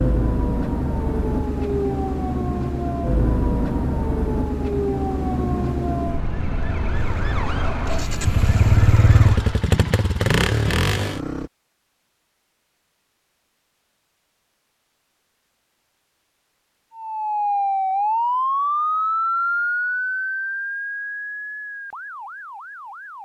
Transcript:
(no speech)